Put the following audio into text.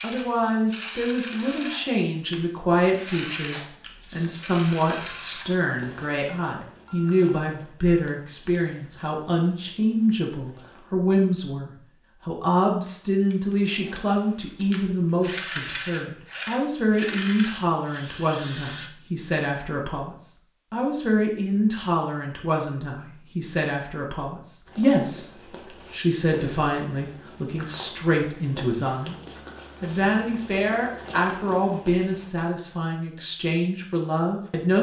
Otherwise, there was little change in the quiet features and somewhat stern gray eye. He knew by bitter experience how unchangeable her whims were, how obstinately she clung to even the most absurd. I was very intolerant, wasn't I? He said after a pause. I was very intolerant, wasn't I? He said after a pause. Yes, she said defiantly, looking straight into his eyes. Had Vanity Fair, after all, been a satisfying exchange for love? Had no